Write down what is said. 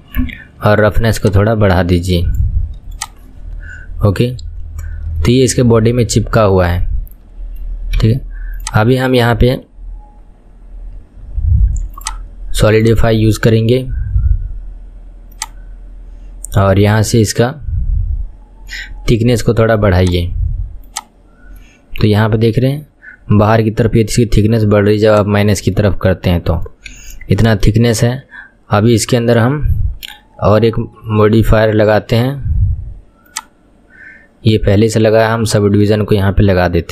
और रफनेस को थोड़ा बढ़ा दीजिए। ओके, तो ये इसके बॉडी में चिपका हुआ है। ठीक है, अभी हम यहाँ पे सॉलिडिफाई यूज़ करेंगे और यहाँ से इसका थिकनेस को थोड़ा बढ़ाइए। तो यहाँ पे देख रहे हैं बाहर की तरफ इसकी थिकनेस बढ़ रही है जब आप माइनस की तरफ करते हैं, तो इतना थिकनेस है। अभी इसके अंदर हम और एक मॉडिफायर लगाते हैं, ये पहले से लगाया, हम सब डिवीज़न को यहाँ पे लगा देते हैं।